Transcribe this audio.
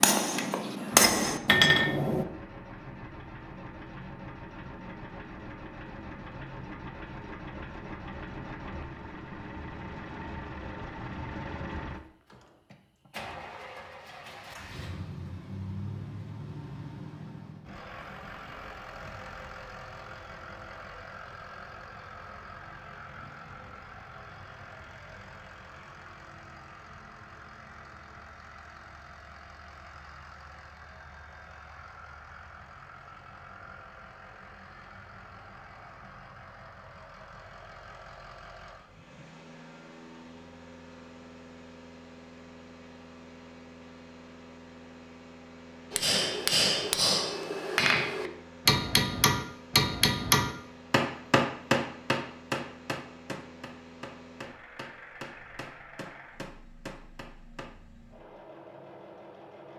(no speech)